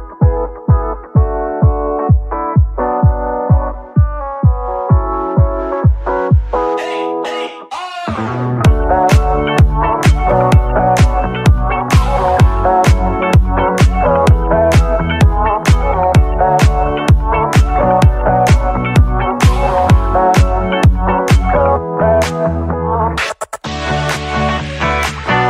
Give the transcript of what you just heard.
(no speech)